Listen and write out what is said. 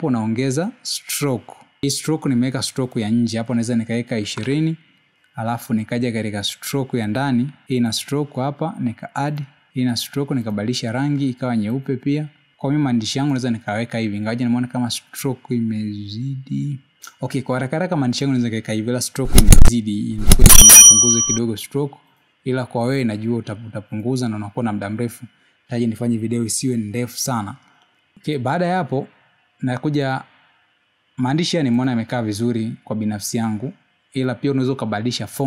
hapo naongeza stroke. Hii stroke nimeweka stroke ya nje. Hapo naweza nikaweka 20, alafu nikaja katika stroke ya ndani. Hii na stroke hapa nika add. Hii na stroke nikabadilisha rangi ikawa nyeupe pia. Kwa mimi maandishi yangu naweza nikaweka hivi. Ingawaje nimeona kama stroke imezidi. Okay, kwa haraka maandishi yangu naweza nikaweka hivi, ila stroke imezidi. Inakuwa nipunguze kidogo stroke. Ila kwa wewe najua utapunguza na unakuwa na muda mrefu. Taji nifanye video isiwe ndefu sana. Okay, baada ya hapo nakuja maandishi nimeona yamekaa vizuri kwa binafsi yangu, ila pia unaweza kubadilisha